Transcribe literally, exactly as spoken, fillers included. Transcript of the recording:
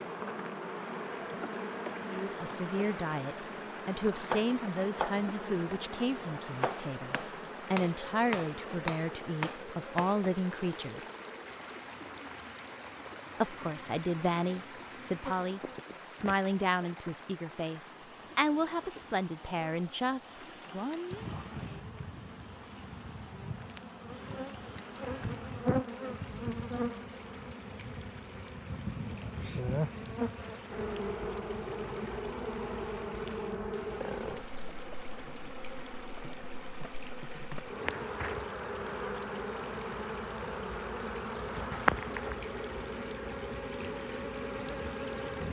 Use a severe diet, and to abstain from those kinds of food which came from the king's table, and entirely to forbear to eat of all living creatures." "Of course I did, Vanny," said Polly, smiling down into his eager face, "and we'll have a splendid pair in just one minute." Yeah.